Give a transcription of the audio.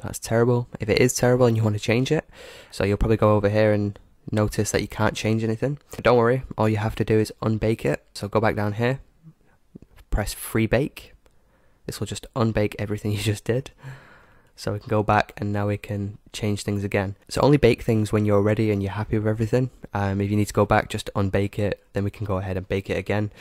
that's terrible. If it is terrible and you want to change it, so you'll probably go over here and notice that you can't change anything. But don't worry, all you have to do is unbake it. So go back down here, press free bake. This will just unbake everything you just did. So we can go back and now we can change things again. So only bake things when you're ready and you're happy with everything. If you need to go back, just unbake it, then we can go ahead and bake it again.